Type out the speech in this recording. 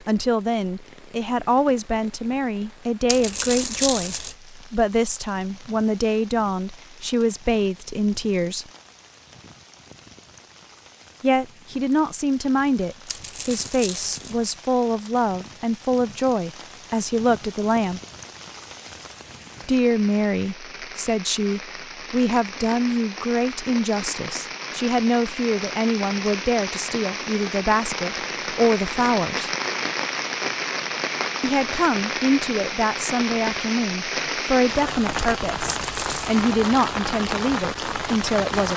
Until then it had always been to Mary a day of great joy, but this time when the day dawned she was bathed in tears. Yet he did not seem to mind it. His face was full of love and full of joy as he looked at the lamb. "Dear Mary," said she, "we have done you great injustice." She had no fear that anyone would dare to steal either the basket or the flowers. He had come into it that Sunday afternoon for a definite purpose, and he did not intend to leave it until it was